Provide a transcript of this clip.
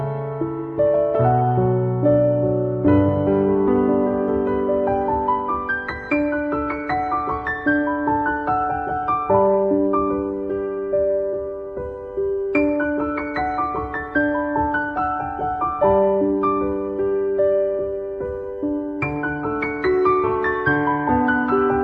(no speech)